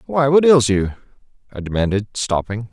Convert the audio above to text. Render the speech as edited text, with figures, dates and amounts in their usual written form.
"Why, what ails you?" I demanded, stopping.